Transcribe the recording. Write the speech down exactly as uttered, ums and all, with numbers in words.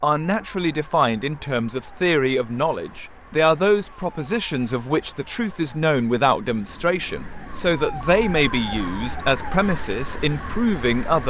are naturally defined in terms of theory of knowledge. They are those propositions of which the truth is known without demonstration, so that they may be used as premises in proving other